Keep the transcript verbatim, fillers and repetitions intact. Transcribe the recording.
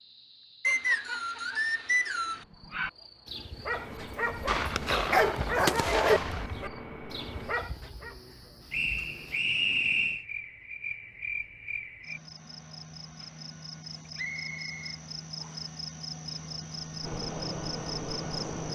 (no speech)